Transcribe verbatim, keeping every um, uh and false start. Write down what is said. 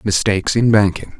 Mistakes in banking.